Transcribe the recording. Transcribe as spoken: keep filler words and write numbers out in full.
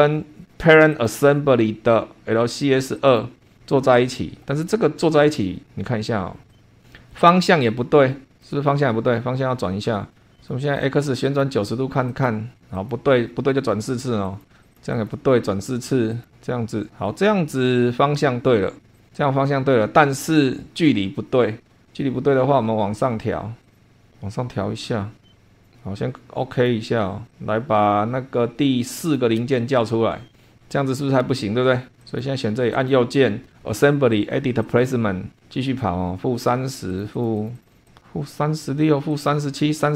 跟 Parent Assembly 的 L C S 二 做在一起，但是这个做在一起，你看一下哦，方向也不对，是不是方向也不对？方向要转一下，所以我们现在 X 旋转九十度看看，好，不对，不对就转四次哦，这样也不对，转四次，这样子，好，这样子方向对了，这样方向对了，但是距离不对，距离不对的话，我们往上调，往上调一下。好，先 OK 一下哦，来把那个第四个零件叫出来，这样子是不是还不行，对不对？所以现在选这里，按右键 Assembly Edit Placement， 继续跑哦，负三十、负负三十六、负三十七、三。